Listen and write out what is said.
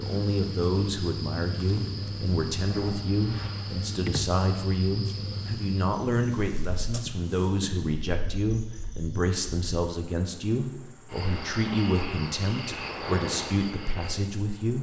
only of those who admired you, and were tender with you, and stood aside for you? Have you not learned great lessons from those who reject you, and brace themselves against you, or who treat you with contempt, or dispute the passage with you?